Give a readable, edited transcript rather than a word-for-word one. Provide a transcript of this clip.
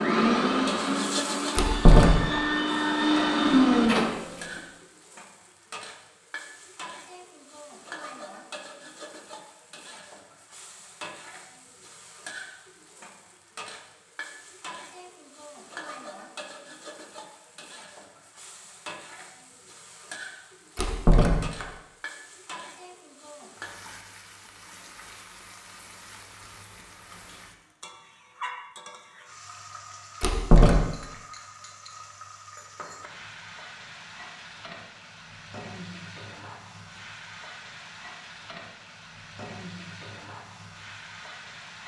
(no speech)